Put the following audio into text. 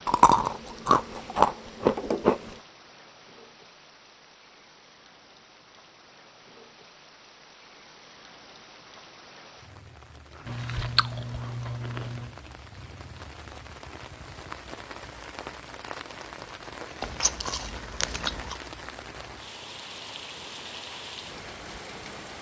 (no speech)